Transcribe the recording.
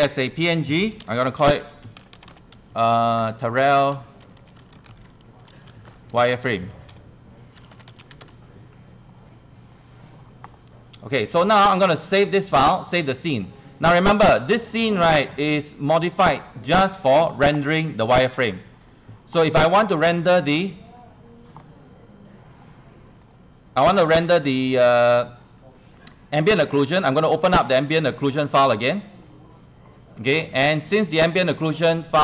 as a PNG. I'm going to call it Terrell wireframe. Okay, so now I'm going to save this file, save the scene. Now remember, this scene, right, is modified just for rendering the wireframe. So if I want to render the ambient occlusion, I'm going to open up the ambient occlusion file again. Okay, and since the ambient occlusion file